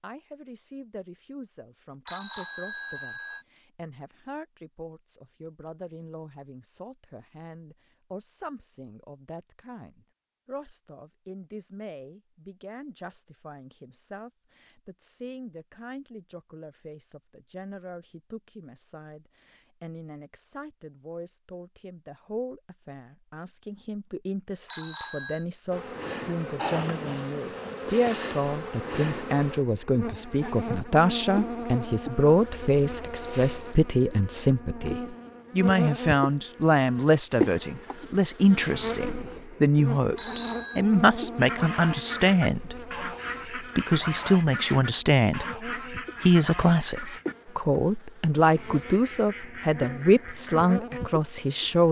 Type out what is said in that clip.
I have received a refusal from Countess Rostova, and have heard reports of your brother-in-law having sought her hand or something of that kind." Rostov, in dismay, began justifying himself, but seeing the kindly jocular face of the general, he took him aside and in an excited voice told him the whole affair, asking him to intercede for Denisov, whom the general knew. Pierre saw that Prince Andrew was going to speak of Natasha, and his broad face expressed pity and sympathy. "You may have found Lamb less diverting, less interesting than you hoped, and must make them understand, because he still makes you understand. He is a classic." Cold, and like Kutuzov, had a whip slung across his shoulder.